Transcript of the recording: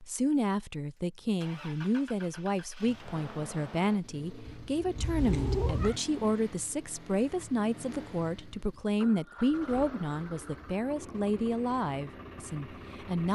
Soon after, the king, who knew that his wife's weak point was her vanity, gave a tournament at which he ordered the 6 bravest knights of the court to proclaim that Queen Grognon was the fairest lady alive, and